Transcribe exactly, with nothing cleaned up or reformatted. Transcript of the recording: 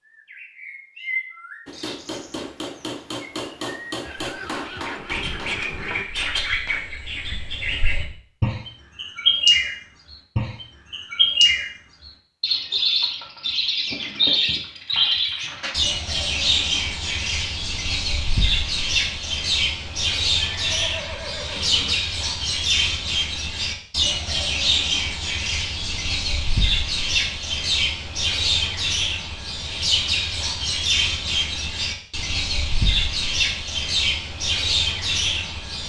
(no speech)